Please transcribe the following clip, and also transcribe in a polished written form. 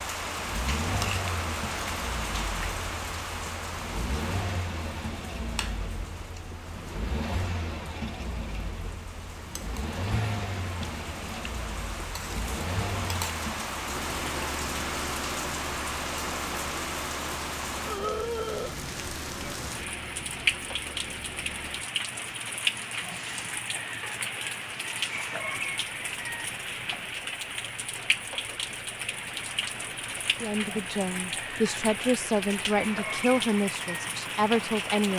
At the end of the journey, his treacherous servant threatened to kill her mistress if she ever told anyone